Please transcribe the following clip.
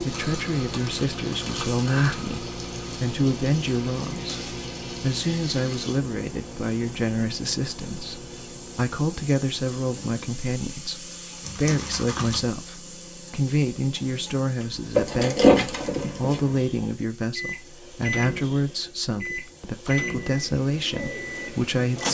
The treachery of your sisters was well known to me, and to avenge your wrongs, as soon as I was liberated by your generous assistance, I called together several of my companions, barracks like myself, conveyed into your storehouses at Baghdad all the lading of your vessel, and afterwards sunk it. The frightful desolation which I had